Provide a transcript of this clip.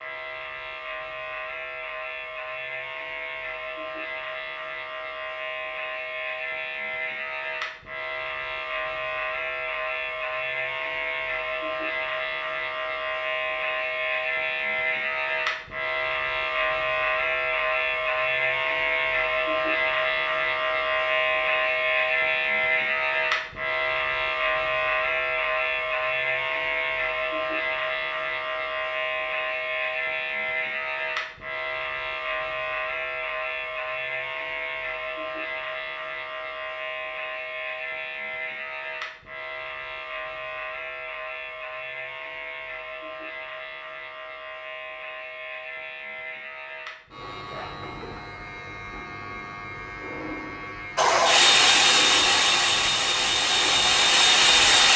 (no speech)